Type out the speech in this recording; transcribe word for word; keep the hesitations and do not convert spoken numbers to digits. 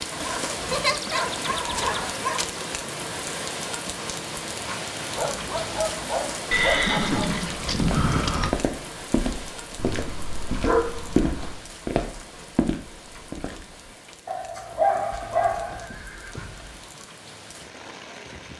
(no speech)